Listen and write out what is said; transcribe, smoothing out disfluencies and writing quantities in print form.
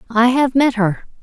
I have met her.